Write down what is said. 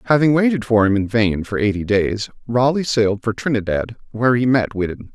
Having waited for him in vain for 80 days, Raleigh sailed for Trinidad, where he met Whiddon.